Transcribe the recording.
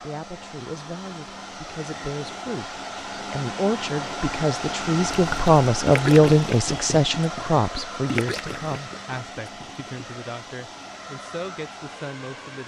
The apple tree is valued because it bears fruit, and the orchard because the trees give promise of yielding a succession of crops for years to come. Aspect, she turned to the doctor, and so gets the sun most of the